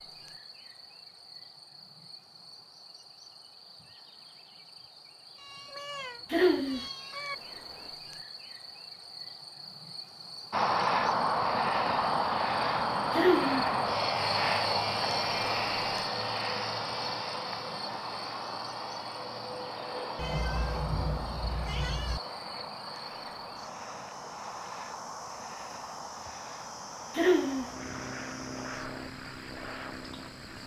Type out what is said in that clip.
(no speech)